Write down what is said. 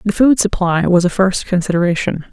The food supply was a first consideration.